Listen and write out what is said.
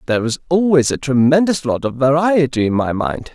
There was always a tremendous lot of variety in my mind.